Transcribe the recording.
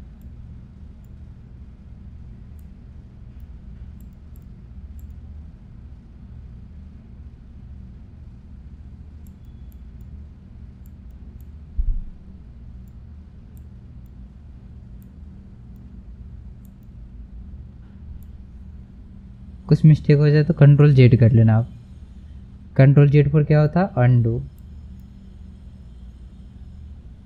कुछ मिस्टेक हो जाए तो कंट्रोल जेड कर लेना आप। कंट्रोल जेड पर क्या होता है, अंडू।